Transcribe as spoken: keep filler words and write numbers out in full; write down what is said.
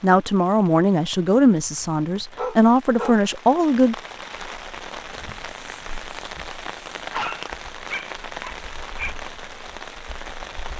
Now tomorrow morning I shall go to Missus Saunders and offer to furnish all the good...